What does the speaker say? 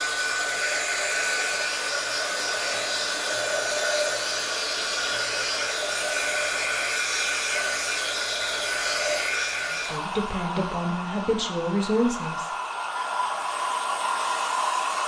Depend upon our habitual resources.